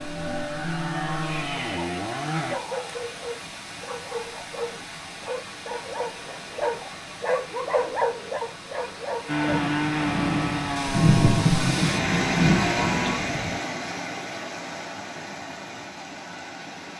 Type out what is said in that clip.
(no speech)